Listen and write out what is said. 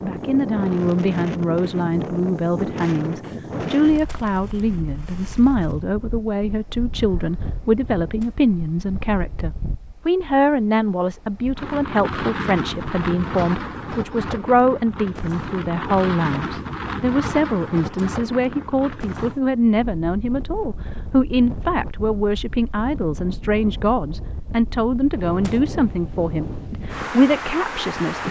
Back in the dining room behind the rose-lined blue velvet hangings, Julia Cloud lingered and smiled over the way her two children were developing opinions and character. Between her and Nan Wallace a beautiful and helpful friendship had been formed, which was to grow and deepen through their whole lives. There were several instances where he called people who had never known him at all, who in fact were worshipping idols and strange gods, and told them to go and do something for him, with a captiousness